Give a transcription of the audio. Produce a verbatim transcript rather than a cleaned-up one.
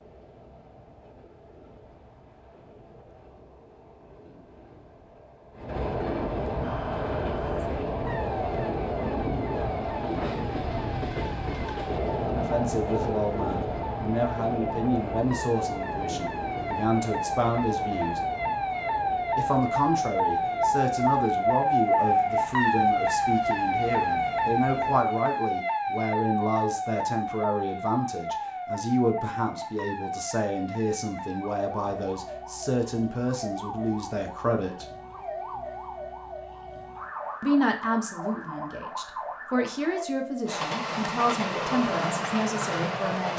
Offensive little old man, who never had an opinion of any sort on the commission, began to expound his views. If, on the contrary, certain others rob you of the freedom of speaking and hearing, they know quite rightly wherein lies their temporary advantage, as you would perhaps be able to say and hear something whereby those certain persons would lose their credit. Be not absolutely engaged, for here is your physician, who tells me that temperance is necessary for a man